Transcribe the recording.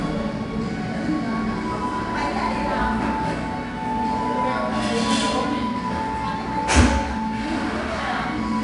(no speech)